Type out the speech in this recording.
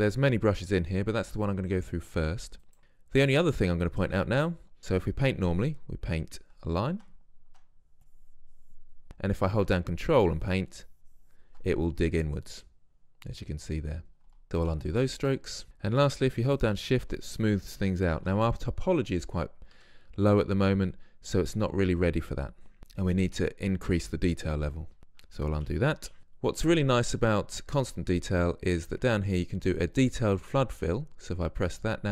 There's many brushes in here, but that's the one I'm going to go through first. The only other thing I'm going to point out now, so if we paint normally, we paint a line. And if I hold down Control and paint, it will dig inwards, as you can see there. So I'll undo those strokes. And lastly, if you hold down Shift, it smooths things out. Now our topology is quite low at the moment, so it's not really ready for that. And we need to increase the detail level. So I'll undo that. What's really nice about constant detail is that down here you can do a detailed flood fill. So if I press that now,